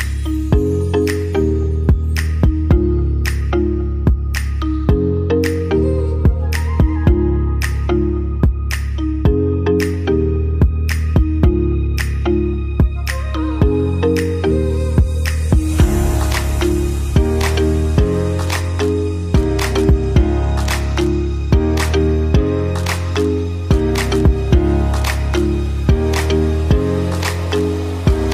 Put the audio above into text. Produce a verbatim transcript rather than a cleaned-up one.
(no speech)